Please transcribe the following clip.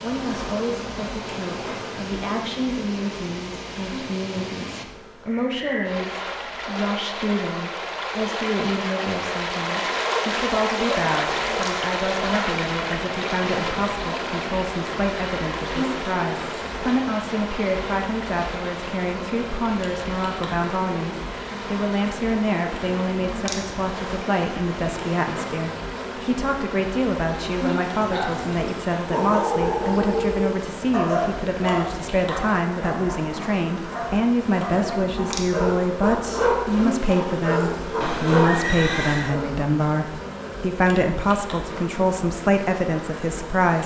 One must always take account of the actions and routines of communities. Emotional waves rush through them as through an individual sometimes. This was all to be bad, but his eyebrows went up a little as if he found it impossible to control some slight evidence of his surprise. Clement Austin appeared 5 minutes afterwards carrying 2 ponderous Morocco-bound volumes. There were lamps here and there, but they only made separate splotches of light in the dusky atmosphere. He talked a great deal about you when my father told him that you'd settled at Maudsley and would have driven over to see you if he could have managed to spare the time without losing his train. And you've my best wishes, dear boy, but you must pay for them. You must pay for them, Henry Dunbar. He found it impossible to control some slight evidence of his surprise.